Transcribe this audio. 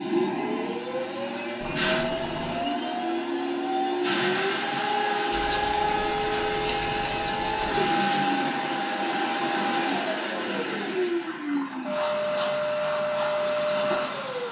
(no speech)